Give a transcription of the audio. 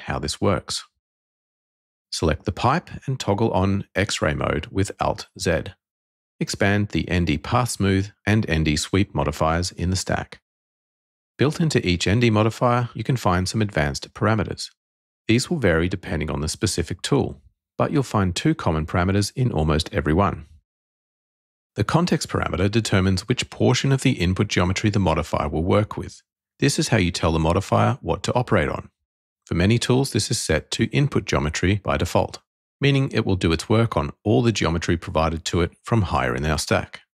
how this works. Select the pipe and toggle on X-ray mode with Alt-Z. Expand the ND Path Smooth and ND Sweep modifiers in the stack. Built into each ND modifier, you can find some advanced parameters. These will vary depending on the specific tool, but you'll find 2 common parameters in almost every one. The context parameter determines which portion of the input geometry the modifier will work with. This is how you tell the modifier what to operate on. For many tools, this is set to input geometry by default, meaning it will do its work on all the geometry provided to it from higher in our stack.